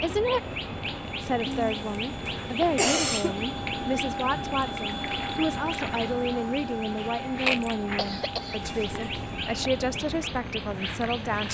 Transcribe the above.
"Isn't it?" said a third woman, a very beautiful woman, Mrs. Watts Watson, who was also idling and reading in the white and gray morning room. said Teresa, as she adjusted her spectacles and settled down to